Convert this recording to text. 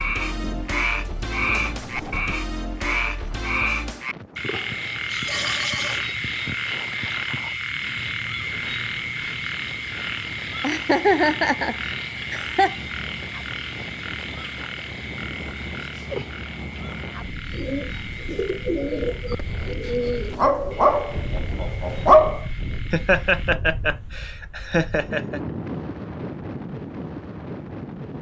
(no speech)